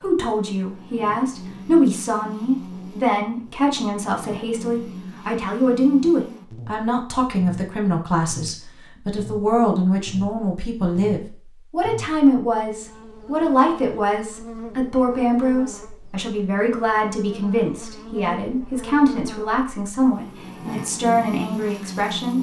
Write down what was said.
"Who told you?" he asked. "Nobody saw me." Then, catching himself, said hastily, "I tell you I didn't do it." "I'm not talking of the criminal classes, but of the world in which normal people live." What a time it was! What a life it was at Thorpe Ambrose! "I shall be very glad to be convinced," he added, his countenance relaxing somewhat in its stern and angry expression.